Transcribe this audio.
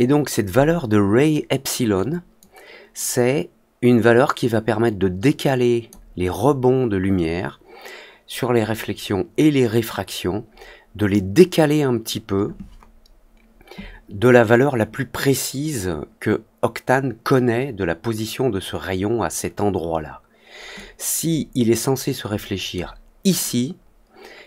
Et donc cette valeur de ray epsilon, c'est une valeur qui va permettre de décaler les rebonds de lumière sur les réflexions et les réfractions, de les décaler un petit peu de la valeur la plus précise que Octane connaît de la position de ce rayon à cet endroit-là. Si il est censé se réfléchir ici,